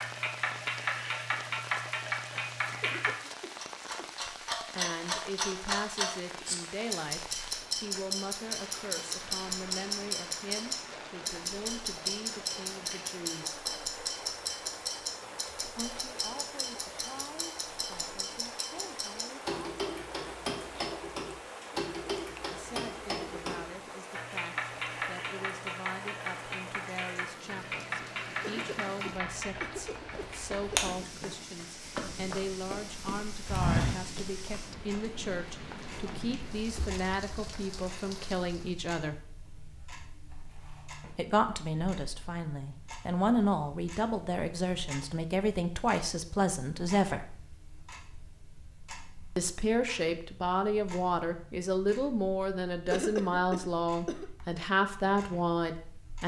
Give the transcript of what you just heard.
And if he passes it in daylight, he will mutter a curse upon the memory of him who presumed to be the king of the Jews. Aren't you awfully surprised? That wasn't terrifying. The sad thing about it is the fact that it is divided up into various chapels, each held by sects of so-called Christians, and a large armed guard has to be kept in the church to keep these fanatical people from killing each other. It got to be noticed finally, and one and all redoubled their exertions to make everything twice as pleasant as ever. This pear-shaped body of water is a little more than a dozen miles long and half that wide,